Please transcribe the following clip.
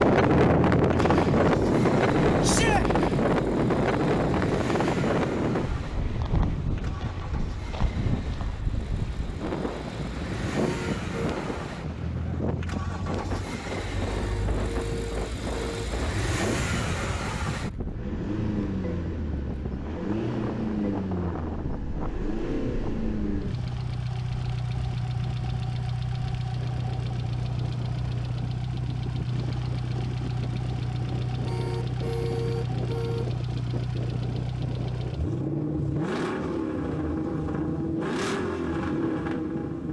(no speech)